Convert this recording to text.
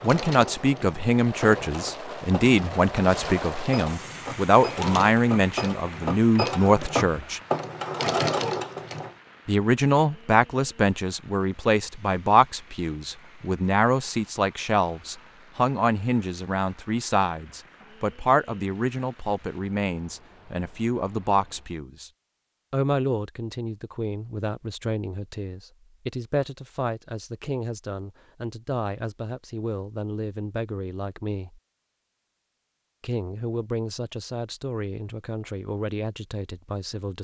One cannot speak of Hingham churches, indeed one cannot speak of Hingham, without admiring mention of the new North Church. The original backless benches were replaced by box pews with narrow seats like shelves, hung on hinges around three sides, but part of the original pulpit remains and a few of the box pews. "O my lord," continued the Queen, without restraining her tears, "it is better to fight as the king has done, and to die, as perhaps he will, than live in beggary like me." King, who will bring such a sad story into a country already agitated by civil